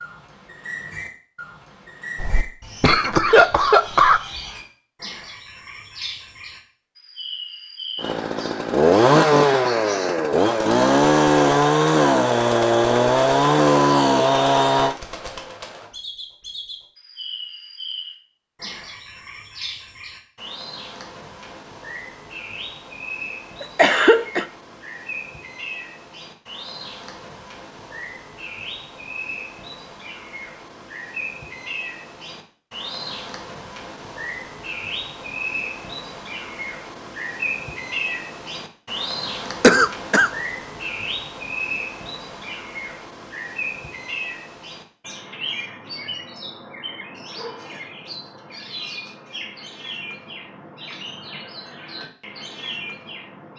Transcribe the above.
(no speech)